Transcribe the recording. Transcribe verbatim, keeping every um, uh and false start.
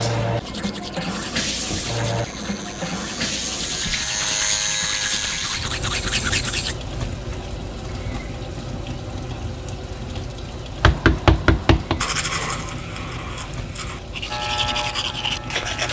(no speech)